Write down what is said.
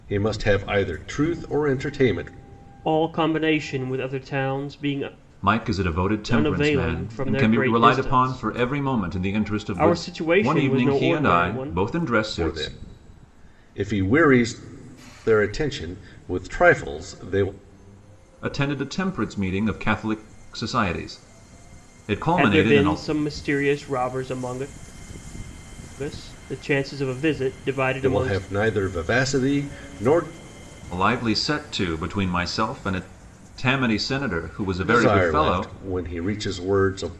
He must have either truth or entertainment. All combination with other towns being Mike is a devoted temperance man and can be relied upon for every moment in the interest of our situation. One evening he and I, both in dress suits. If he wearies their attention with trifles, they will attended a temperance meeting of Catholic societies. It culminated in... Had there been some mysterious robbers among us? The chances of a visit divided amongst... They will have neither vivacity nor... A lively set to between myself and a Tammany senator who was a very good fellow. When he reaches words of